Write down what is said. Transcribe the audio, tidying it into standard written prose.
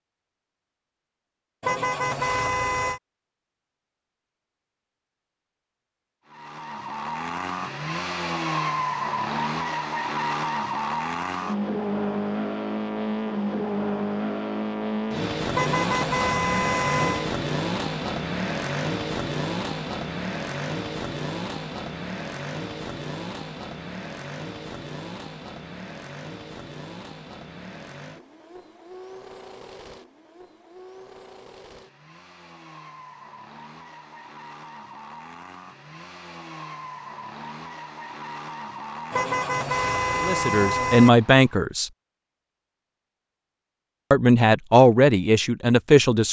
Solicitors and my bankers. The department had already issued an official